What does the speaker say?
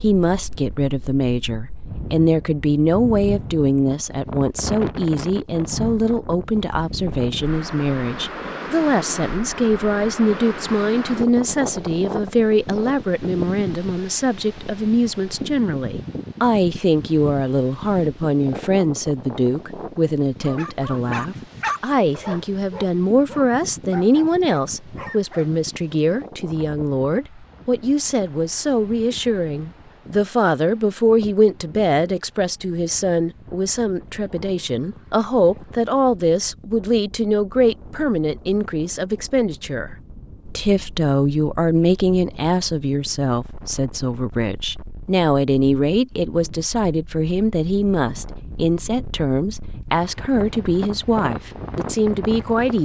He must get rid of the Major, and there could be no way of doing this at once so easy and so little open to observation as marriage. The last sentence gave rise in the Duke's mind to the necessity of a very elaborate memorandum on the subject of amusements generally. "I think you are a little hard upon your friend," said the Duke, with an attempt at a laugh. "I think you have done more for us than any one else," whispered Miss Tregear to the young lord. "What you said was so reassuring." The father, before he went to bed, expressed to his son, with some trepidation, a hope that all this would lead to no great permanent increase of expenditure. "Tifto, you are making an ass of yourself," said Silverbridge. Now, at any rate, it was decided for him that he must, in set terms, ask her to be his wife. It seemed to be quite